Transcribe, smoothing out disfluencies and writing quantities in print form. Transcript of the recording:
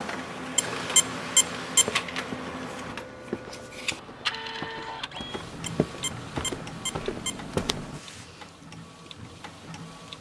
(no speech)